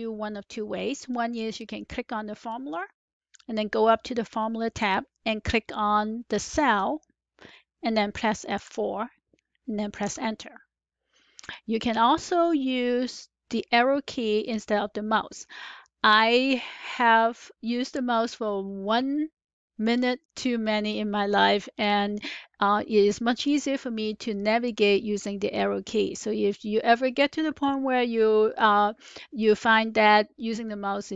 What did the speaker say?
do one of two ways. One is you can click on the formula and then go up to the formula tab and click on the cell and then press F4 and then press enter. You can also use the arrow key instead of the mouse. I have used the mouse for 1 minute too many in my life, and it is much easier for me to navigate using the arrow key. So if you ever get to the point where you find that using the mouse